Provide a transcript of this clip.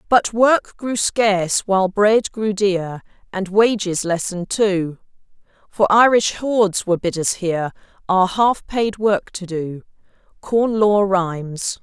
But work grew scarce while bread grew dear, and wages lessened too. For Irish hordes were bidders here, our half-paid work to do. Corn Law Rhymes.